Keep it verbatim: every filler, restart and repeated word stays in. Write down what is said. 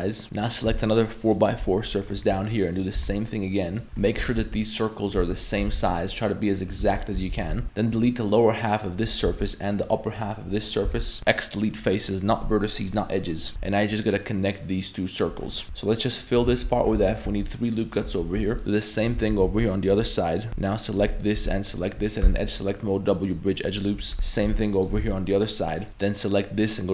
Now select another four by four surface down here and do the same thing again. Make sure that these circles are the same size. Try to be as exact as you can. Then delete the lower half of this surface and the upper half of this surface. X delete faces, not vertices, not edges. And I just gotta connect these two circles. So let's just fill this part with F. We need three loop cuts over here. Do the same thing over here on the other side. Now select this and select this and in edge select mode W bridge edge loops. Same thing over here on the other side. Then select this and go